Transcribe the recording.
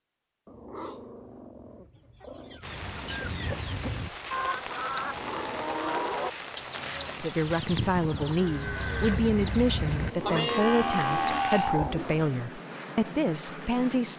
Irreconcilable needs would be an admission that their whole attempt had proved a failure. At this, Pansy